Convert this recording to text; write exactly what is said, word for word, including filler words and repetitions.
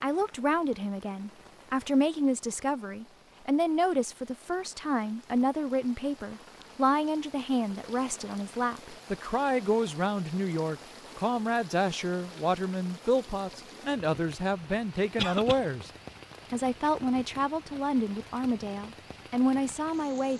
I looked round at him again, after making this discovery, and then noticed for the first time another written paper lying under the hand that rested on his lap. The cry goes round New York. Comrades Asher, Waterman, Philpotts, and others have been taken unawares. As I felt when I traveled to London with Armadale, and when I saw my way